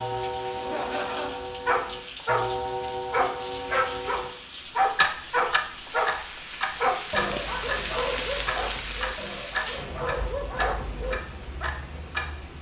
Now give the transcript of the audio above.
(no speech)